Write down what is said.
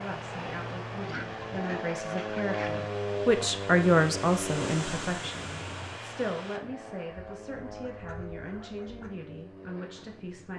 the outward beauty and the graces of character, which are yours also in perfection. Still, let me say that the certainty of having your unchanging beauty, on which to feast my